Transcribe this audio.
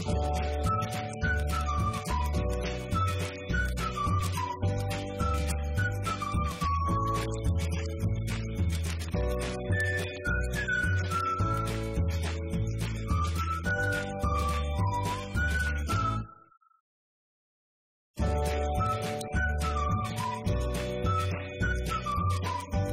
(no speech)